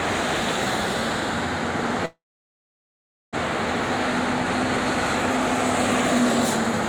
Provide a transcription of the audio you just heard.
(no speech)